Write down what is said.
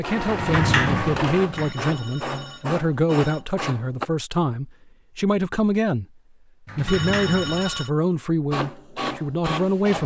I can't help fancying if he had behaved like a gentleman and let her go without touching her the first time, she might have come again, and if he had married her at last of her own free will, she would not have run away from